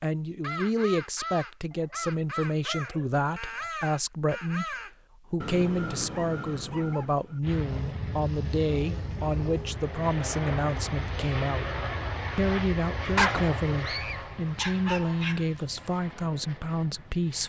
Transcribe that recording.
and you really expect to get some information through that? Asked Breton, who came into Spargo's room about noon on the day on which the promising announcement came out. "Carried it out very cleverly, and Chamberlain gave us £5,000 apiece